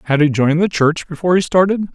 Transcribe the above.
Had he joined the church before he started?